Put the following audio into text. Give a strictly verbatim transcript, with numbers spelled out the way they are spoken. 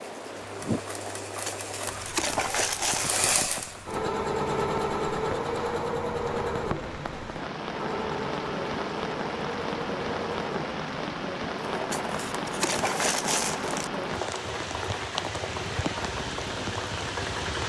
(no speech)